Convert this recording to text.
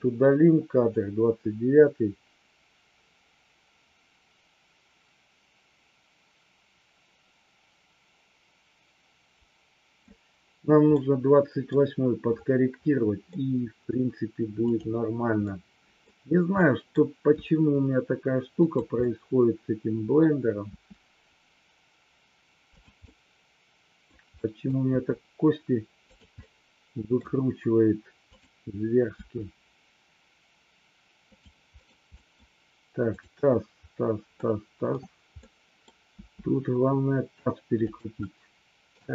Удалим кадр 29. Нам нужно 28 подкорректировать, и в принципе будет нормально. Не знаю, почему у меня такая штука происходит с этим блендером. Почему у меня так кости выкручивает зверски. Так, таз. Тут главное таз перекрутить.